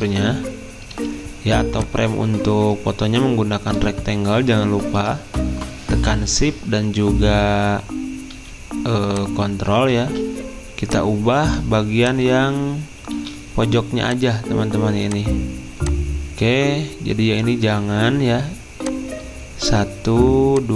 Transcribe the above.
ya, atau frame untuk fotonya menggunakan rectangle. Jangan lupa tekan shift dan juga kontrol ya. Kita ubah bagian yang pojoknya aja teman-teman ini. Oke, jadi ya ini jangan ya. 1, 2